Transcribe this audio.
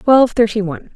1231.